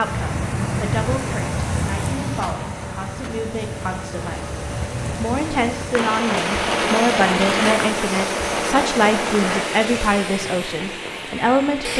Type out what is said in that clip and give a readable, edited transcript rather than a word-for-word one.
Outcome: a double current, rising and falling, constant movement, constant life. More intense than on land, more abundant, more infinite, such life blooms in every part of this ocean, an element